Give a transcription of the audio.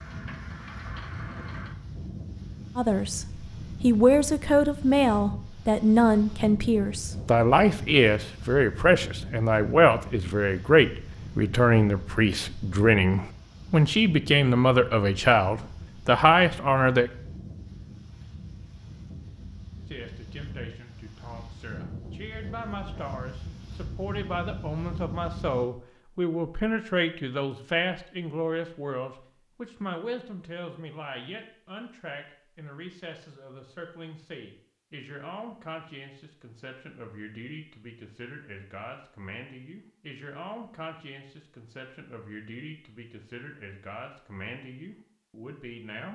Others, he wears a coat of mail that none can pierce. Thy life is very precious, and thy wealth is very great, returning the priest, grinning. When she became the mother of a child, the highest honor that is the temptation to taunt Sarah. Cheered by my stars, supported by the omens of my soul, we will penetrate to those vast and glorious worlds which my wisdom tells me lie yet untracked in the recesses of the circling sea. Is your own conscientious conception of your duty to be considered as God's command to you? Is your own conscientious conception of your duty to be considered as God's command to you? Would be now?